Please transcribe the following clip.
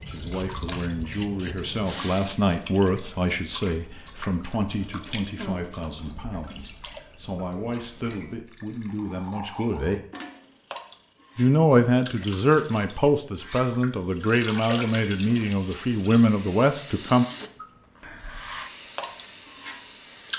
His wife was wearing jewellery herself last night worth, I should say, from £20,000 to £25,000. So my wife's little bit wouldn't do them much good, eh? You know I've had to desert my post as president of the Great Amalgamated Meeting of the Free Women of the West to come...